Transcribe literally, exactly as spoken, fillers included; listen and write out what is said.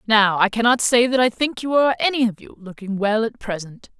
Now, I cannot say that I think you are any of you looking well at present.